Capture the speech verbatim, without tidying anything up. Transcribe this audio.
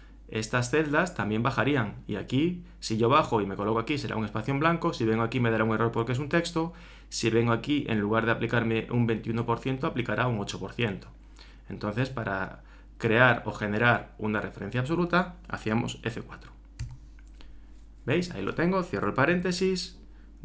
Estas celdas también bajarían, y aquí, si yo bajo y me coloco aquí, será un espacio en blanco. Si vengo aquí me dará un error porque es un texto. Si vengo aquí, en lugar de aplicarme un veintiuno por ciento, aplicará un ocho por ciento. Entonces, para crear o generar una referencia absoluta, hacíamos F cuatro. ¿Veis? Ahí lo tengo, cierro el paréntesis.